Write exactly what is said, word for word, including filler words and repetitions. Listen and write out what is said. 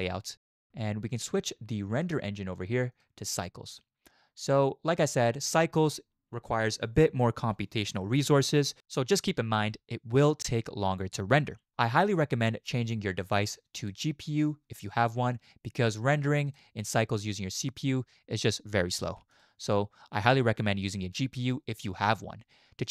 layouts, and we can switch the render engine over here to Cycles. So like I said, Cycles requires a bit more computational resources, so just keep in mind it will take longer to render. I highly recommend changing your device to G P U if you have one, because rendering in Cycles using your C P U is just very slow. So I highly recommend using a G P U if you have one. To